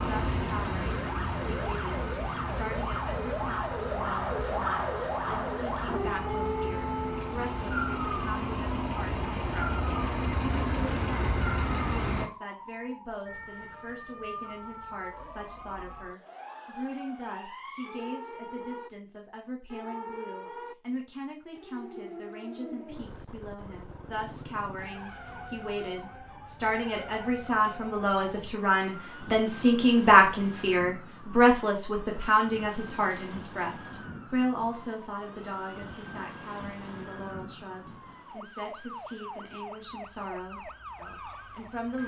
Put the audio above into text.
That's starting at every sound from the lungs of July, then sinking back in fear, breathless with the pounding of his heart in his breast. It was that very boast that had first awakened in his heart such thought of her. Brooding thus, he gazed at the distance of ever-paling blue, and mechanically counted the ranges and peaks below him. Thus cowering, he waited, starting at every sound from below as if to run, then sinking back in fear, breathless with the pounding of his heart in his breast. Grail also thought of the dog as he sat cowering under the laurel shrubs, and set his teeth in anguish and sorrow, and from the